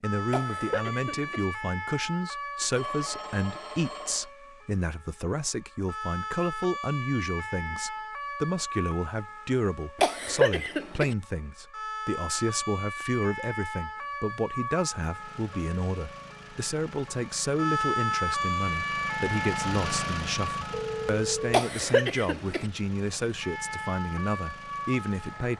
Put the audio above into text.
In the room of the alimentive, you'll find cushions, sofas, and eats. In that of the thoracic, you'll find colourful, unusual things. The muscular will have durable, solid, plain things. The osseous will have fewer of everything, but what he does have will be in order. The cerebral takes so little interest in money that he gets lost in the shuffle. Prefers staying at the same job with congenial associates to finding another, even if it paid